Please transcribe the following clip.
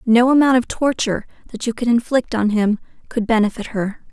No amount of torture that you could inflict on him could benefit her.